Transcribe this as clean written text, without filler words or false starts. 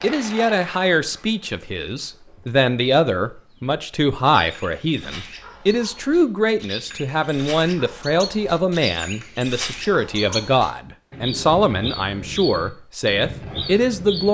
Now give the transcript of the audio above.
It is yet a higher speech of his than the other, much too high for a heathen. It is true greatness to have in one the frailty of a man and the security of a God. And Solomon, I am sure, saith, it is the glory